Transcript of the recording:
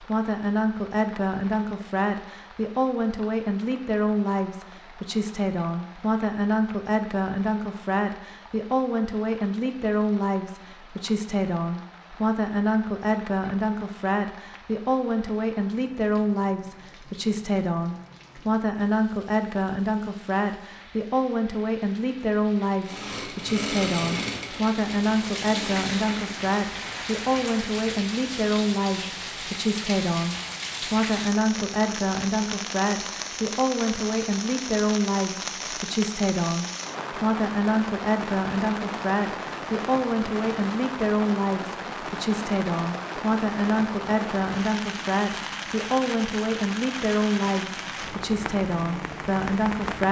Mother and Uncle Edgar and Uncle Fred, they all went away and lived their own lives, but she stayed on. Mother and Uncle Edgar and Uncle Fred, they all went away and lived their own lives, but she stayed on. Mother and Uncle Edgar and Uncle Fred, they all went away and lived their own lives, but she stayed on. Mother and Uncle Edgar and Uncle Fred, they all went away and lived their own lives, but she stayed on. Mother and Uncle Edgar and Uncle Fred, they all went away and lived their own lives, but she stayed on. Mother and Uncle Edgar and Uncle Fred, they all went away and lived their own lives, but she stayed on. Mother and Uncle Edgar and Uncle Fred, they all went away and lived their own lives, but she stayed on. Mother and Uncle Edgar and Uncle Fred, they all went away and lived their own lives, but she stayed on. And Uncle Fred